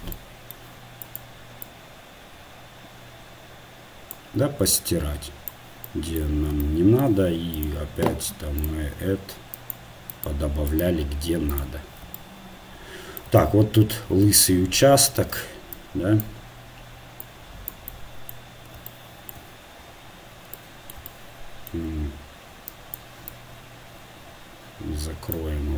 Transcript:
Да, постирать, где нам не надо, и опять там мы это подобавляли где надо. Так, вот тут лысый участок, да. Закроем